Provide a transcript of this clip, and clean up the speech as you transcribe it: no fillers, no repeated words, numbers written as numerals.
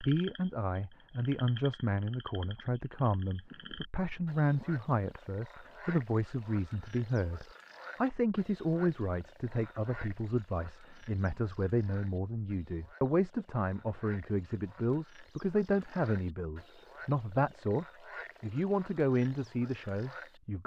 He and I and the unjust man in the corner tried to calm them, but passion ran too high at first for the voice of reason to be heard. I think it is always right to take other people's advice in matters where they know more than you do. A waste of time offering to exhibit bills because they don't have any bills. Not of that sort. If you want to go in to see the show, you've